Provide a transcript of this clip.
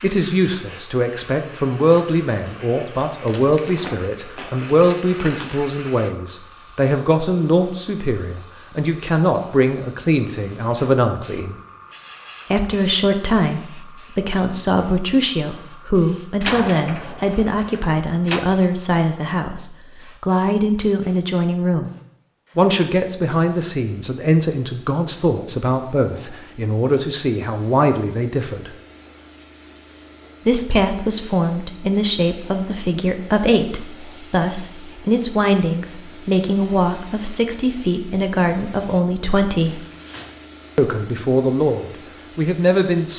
It is useless to expect from worldly men aught but a worldly spirit and worldly principles and ways. They have gotten naught superior, and you cannot bring a clean thing out of an unclean. After a short time, the Count saw Bertuccio, who, until then, had been occupied on the other side of the house, glide into an adjoining room. One should get behind the scenes and enter into God's thoughts about both in order to see how widely they differed. This path was formed in the shape of the figure of 8, thus, in its windings, making a walk of 60 feet in a garden of only 20. Spoken before the Lord, we have never been